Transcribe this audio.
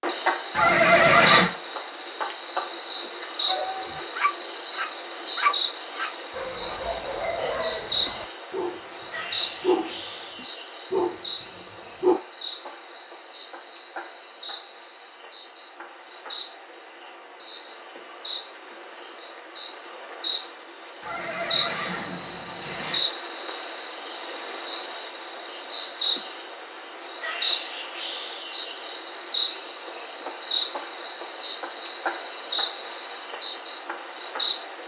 (no speech)